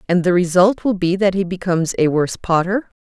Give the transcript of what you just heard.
And the result will be that he becomes a worse potter,